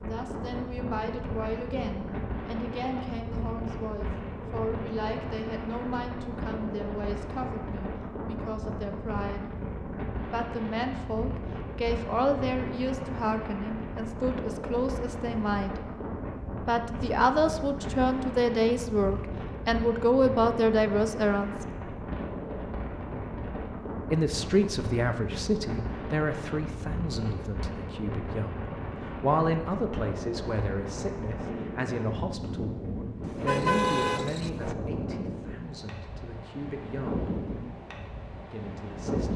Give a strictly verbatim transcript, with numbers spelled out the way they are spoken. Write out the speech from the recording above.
Thus then we abided a while again, and again came the horn's voice, for belike they had no mind to come their ways covertly, because of their pride. But the menfolk gave all their ears to hearkening, and stood as close as they might. But the others would turn to their day's work, and would go about their diverse errands. In the streets of the average city, there are three thousand of them to the cubic yard, while in other places where there is sickness, as in a hospital ward, there may be as many as eighty thousand to the cubic yard. Given to the system.